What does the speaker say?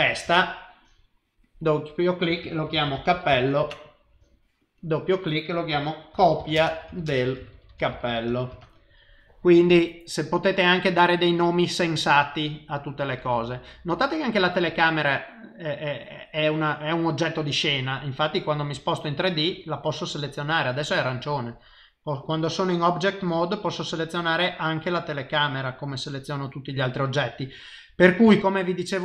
Questa, doppio clic, lo chiamo cappello, doppio clic, lo chiamo copia del cappello. Quindi se potete anche dare dei nomi sensati a tutte le cose. Notate che anche la telecamera è un oggetto di scena, infatti quando mi sposto in 3D la posso selezionare, adesso è arancione. Quando sono in object mode posso selezionare anche la telecamera come seleziono tutti gli altri oggetti. Per cui, come vi dicevo